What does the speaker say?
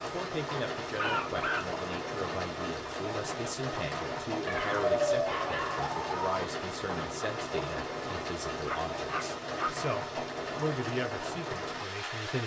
Before thinking of preparing a question of the nature of ideas, we must disentangle two entirely separate questions which arise concerning sense data and physical objects. So, where do we ever seek an explanation within